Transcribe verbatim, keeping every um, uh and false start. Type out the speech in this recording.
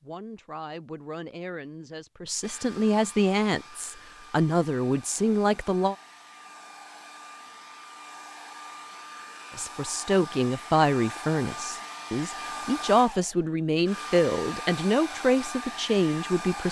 One tribe would run errands as persistently as the ants. Another would sing like the larks for stoking a fiery furnace. Each office would remain filled, and no trace of the change would be perceived.